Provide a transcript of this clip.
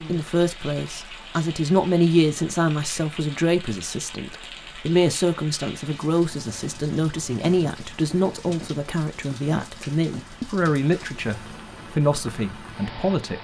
In the first place, as it is not many years since I myself was a draper's assistant, the mere circumstance of a grocer's assistant noticing any act does not alter the character of the act to me. Literary literature, philosophy, and politics